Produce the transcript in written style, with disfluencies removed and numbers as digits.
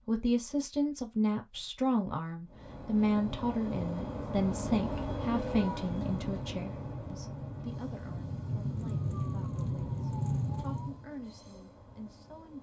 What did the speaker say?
With the assistance of Nap's strong arm, the man tottered in, then sank, half fainting, into a chair. The other arm fluttered lightly about the waist, talking earnestly and so